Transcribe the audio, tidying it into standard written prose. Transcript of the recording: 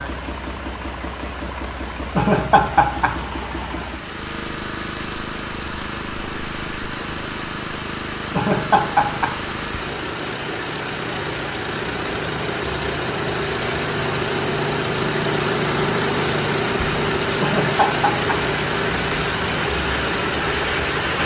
(no speech)